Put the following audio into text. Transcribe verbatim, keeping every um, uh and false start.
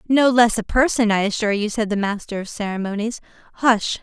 "No less a person, I assure you," said the master of ceremonies. "Hush!